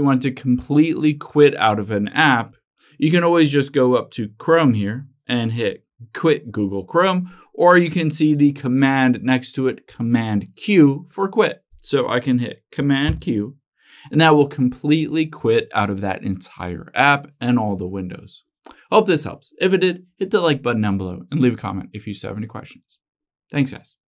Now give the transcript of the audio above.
you want to completely quit out of an app, you can always just go up to Chrome here and hit quit Google Chrome, or you can see the command next to it, Command Q for quit. So I can hit Command Q, and that will completely quit out of that entire app and all the windows. Hope this helps. If it did, hit the like button down below and leave a comment if you still have any questions. Thanks, guys.